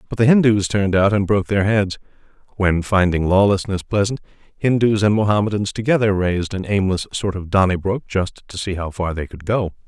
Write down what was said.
But the Hindus turned out and broke their heads. When finding lawlessness pleasant, Hindus and Mohammedans together raised an aimless sort of Donnybrook just to see how far they could go.